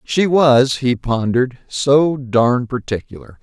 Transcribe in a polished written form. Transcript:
She was, he pondered, so darn particular.